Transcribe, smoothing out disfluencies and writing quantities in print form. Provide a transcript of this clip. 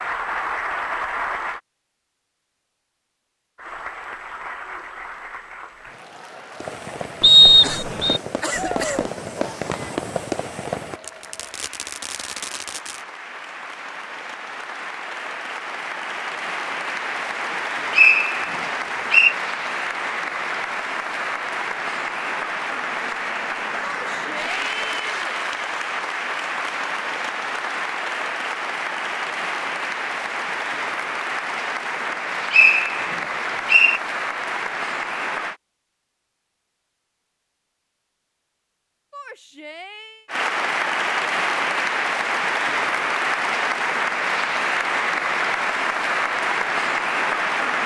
(no speech)